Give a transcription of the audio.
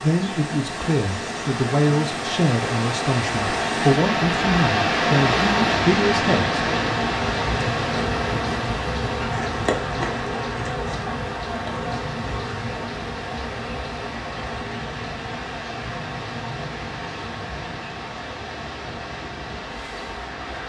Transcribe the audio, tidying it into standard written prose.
Then it was clear that the whales shared our astonishment, for one instant now their huge, hideous heads